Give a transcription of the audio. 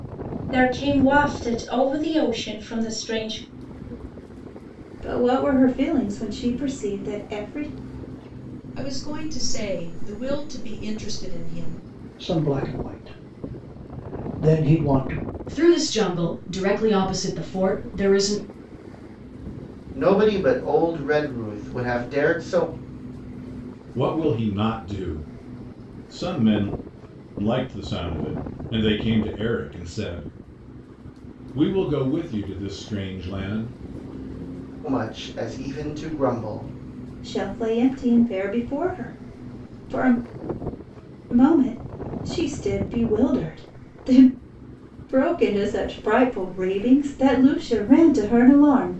there came wafted over the ocean from the strange. But what were her feelings when she perceived that I was going to say, the will to be interested in him. Some black and white. Then he'd want to. Through this jungle, directly opposite the fort, there isn't. Nobody but old Red Ruth would have dared so. What will he not do? Some men liked the sound of it, and they came to Eric and said, "We will go with you to this strange land." Much as even to grumble. Shelf lay empty and bare before her. For a moment, she stood bewildered, then broke into such frightful ravings that Lucia ran to her in alarm.